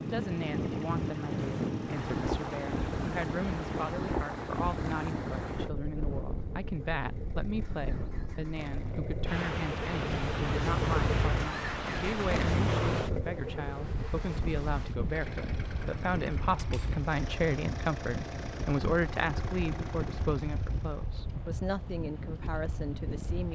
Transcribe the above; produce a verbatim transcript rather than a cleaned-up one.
Cousin Nancy wanted them, I do," answered Mister Bear, who had room in his fatherly heart for all the naughty neglected children in the world. "I can bat. Let me play," said Nan, who could turn her hand to anything, and did not mind falling off. She gave away her new shoes to a beggar child, hoping to be allowed to go barefoot, but found it impossible to combine charity and comfort, and was ordered to ask leave before disposing of her clothes. "It was nothing in comparison to the seeming